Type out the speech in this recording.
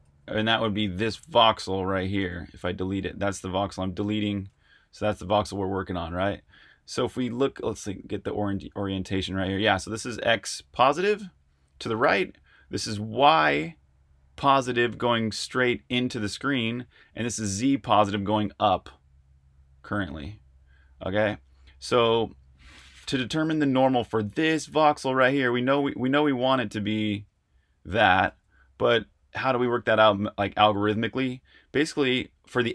And that would be this voxel right here. If I delete it, that's the voxel I'm deleting. So that's the voxel we're working on, right? So if we look, let's see, get the orientation right here. Yeah, so this is X positive to the right. This is Y positive going straight into the screen. And this is Z positive going up currently. Okay, so to determine the normal for this voxel right here, we know we want it to be that, but how do we work that out like algorithmically? Basically, for the